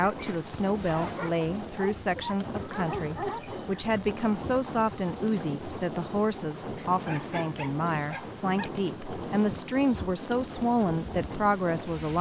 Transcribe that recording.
out to the snow belt lay through sections of country which had become so soft and oozy that the horses often sank in mire, flank deep, and the streams were so swollen that progress was a